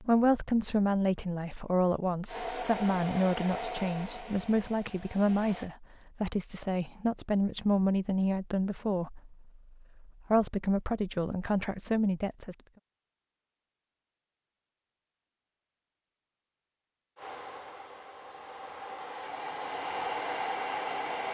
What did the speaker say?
When wealth comes to a man late in life, or all at once, that man, in order not to change, must most likely become a miser, that is to say, not spend much more money than he had done before, or else become a prodigal and contract so many debts as to become